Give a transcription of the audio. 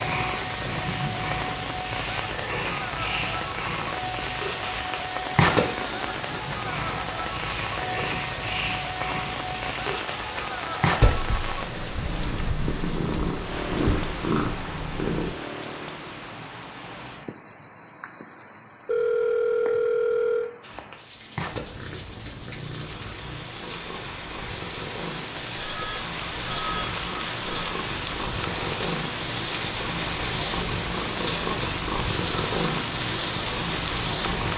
(no speech)